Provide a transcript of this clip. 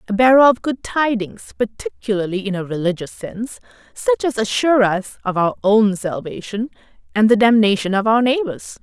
a bearer of good tidings, particularly in a religious sense, such as assure us of our own salvation and the damnation of our neighbors.